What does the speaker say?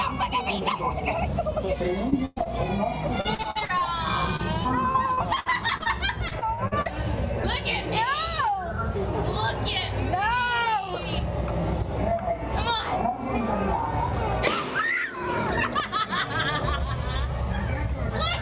(no speech)